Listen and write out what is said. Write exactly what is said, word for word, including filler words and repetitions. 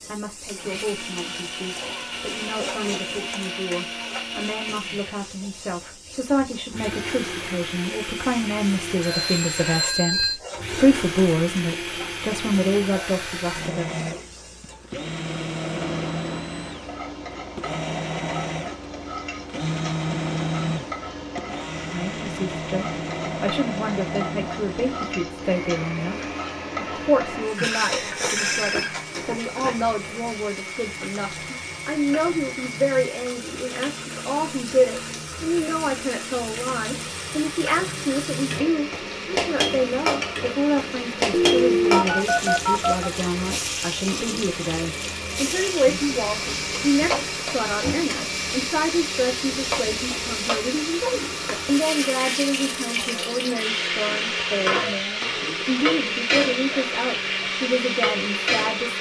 I must take your horse now, Peaches, but you know it's only the fortune of war. A man must look after himself. Society should make a truce occasion, or proclaim an amnesty with the fingers of our stamp. Free for bore, isn't it? Just when we'd all rubbed off the rust of it. I shouldn't wonder if they'd make Rebecca if you'd stay there long enough. Of course you will be nice, to the brother, for we all know your word is good for nothing. I know he will be very angry and ask us all who did it. And you know I cannot tell a lie. And if he asks me if it was you, I cannot say no. If all our friends can still be in the relationship rather downright, I shouldn't be here today. And turning away from Walter, he next sought out Anna, and tried his best to persuade him to come her with his advice. And then gradually returned to his ordinary strong, cold manner. Indeed, before the week was out, he was again in sad